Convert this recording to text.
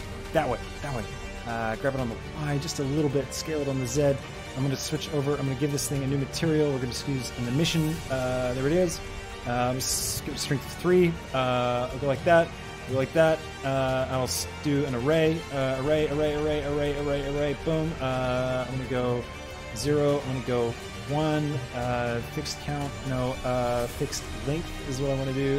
That way. Grab it on the Y just a little bit, scale it on the Z. I'm going to switch over. I'm going to give this thing a new material. We're going to use an emission. There it is. Just give it strength of 3. I'll go like that. Go like that. I'll do an array. Array. Boom. I'm going to go 0. I'm going to go 1. Fixed count. No. Fixed length is what I want to do.